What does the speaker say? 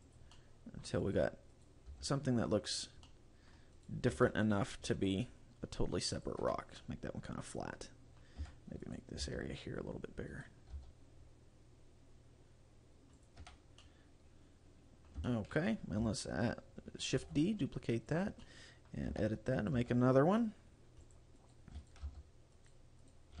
until we got something that looks different enough to be a totally separate rock. Make that one kind of flat. Maybe make this area here a little bit bigger. Okay, and let's Shift D, duplicate that, and edit that to make another one.